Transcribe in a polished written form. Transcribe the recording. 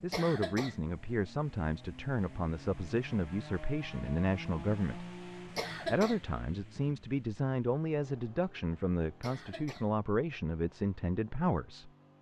This mode of reasoning appears sometimes to turn upon the supposition of usurpation in the national government. At other times, it seems to be designed only as a deduction from the constitutional operation of its intended powers.